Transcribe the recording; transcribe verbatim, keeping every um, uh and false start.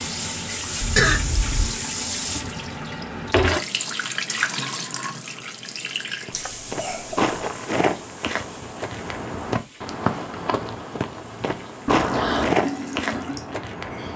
(no speech)